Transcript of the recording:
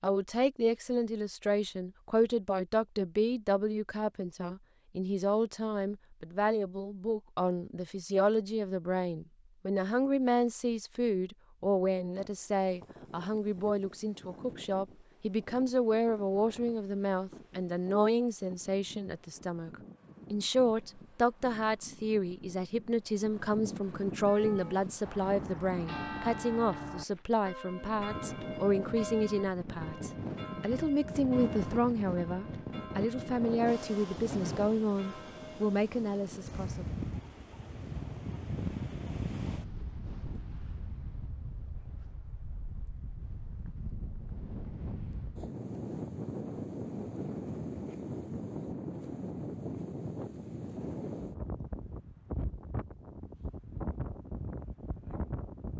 I will take the excellent illustration quoted by Dr. B. W. Carpenter in his old-time but valuable book on the physiology of the brain. When a hungry man sees food, or when, let us say, a hungry boy looks into a cookshop, he becomes aware of a watering of the mouth and a gnawing sensation at the stomach. In short, Dr. Hart's theory is that hypnotism comes from controlling the blood supply of the brain, cutting off the supply from parts or increasing it in other parts. A little mixing with the throng, however, a little familiarity with the business going on, will make analysis possible.